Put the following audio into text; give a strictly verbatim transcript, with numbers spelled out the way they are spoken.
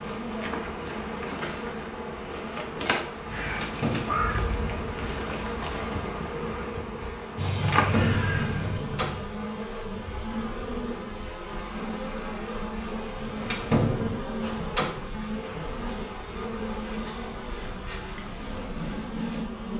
(no speech)